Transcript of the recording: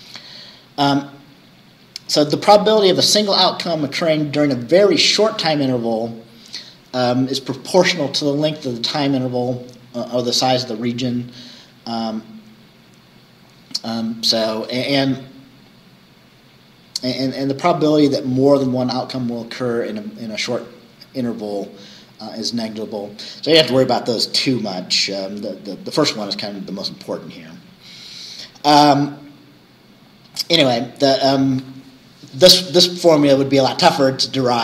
So the probability of a single outcome occurring during a very short time interval is proportional to the length of the time interval or the size of the region. And the probability that more than one outcome will occur in a short interval is negligible. So you don't have to worry about those too much. The first one is kind of the most important here. Anyway, this formula would be a lot tougher to derive.